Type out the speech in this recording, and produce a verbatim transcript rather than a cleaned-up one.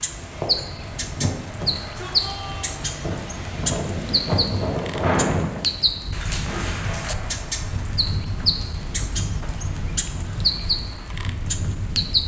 (no speech)